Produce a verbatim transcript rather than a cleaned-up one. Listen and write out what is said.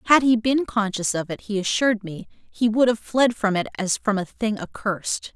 Had he been conscious of it, he assured me, he would have fled from it as from a thing accursed.